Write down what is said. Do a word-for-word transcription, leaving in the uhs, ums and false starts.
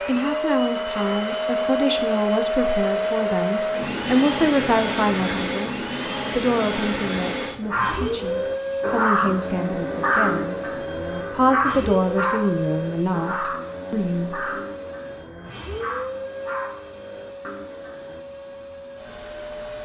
In half an hour's time a sluttish meal was prepared for them, and whilst they were satisfying their hunger, the door opened to admit Missus Peachey. Someone came stamping up the stairs, paused at the door of her singing room, and knocked, ringing.